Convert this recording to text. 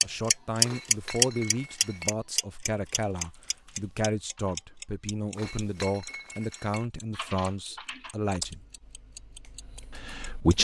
A short time before they reached the baths of Caracalla, the carriage stopped. Peppino opened the door, and the Count and Franz alighted.